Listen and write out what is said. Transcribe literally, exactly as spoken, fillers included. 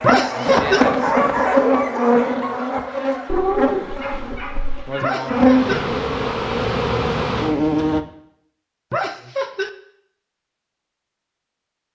(no speech)